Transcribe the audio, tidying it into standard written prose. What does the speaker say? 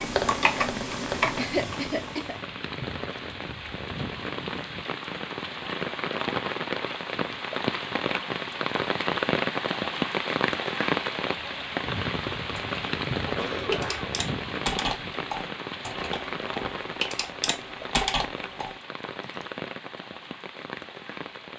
(no speech)